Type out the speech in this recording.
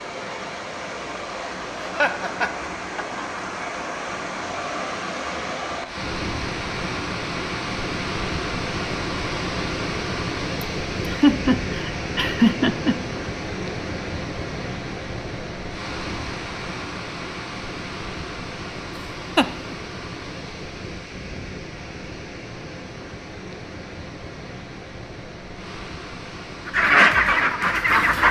(no speech)